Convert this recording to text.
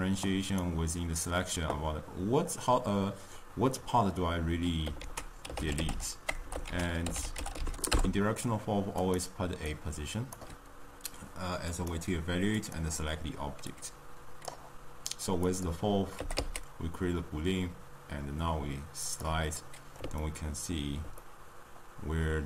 differentiation within the selection about what part do I really delete. And in directional for, always put a position as a way to evaluate and select the object. So with the for, we create a boolean, and now we slide, and we can see where